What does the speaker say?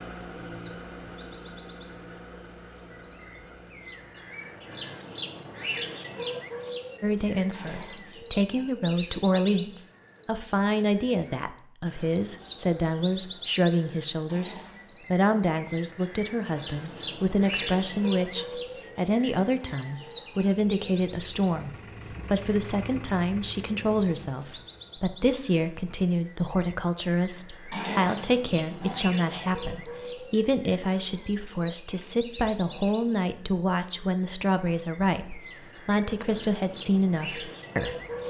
They inferred, taking the road to Orleans. "A fine idea, that, of his," said Danglars, shrugging his shoulders. Madame Danglars looked at her husband with an expression which, at any other time, would have indicated a storm, but for the second time she controlled herself. "But this year," continued the horticulturist, "I'll take care it shall not happen, even if I should be forced to sit by the whole night to watch when the strawberries are ripe." Monte Cristo had seen enough.